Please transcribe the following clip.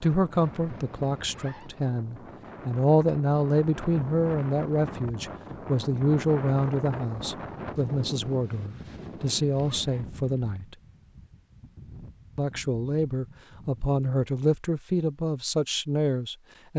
To her comfort the clock struck 10, and all that now lay between her and that refuge was the usual round of the house with Mrs. Wardour, to see all safe for the night. Intellectual labour upon her to lift her feet above such snares, and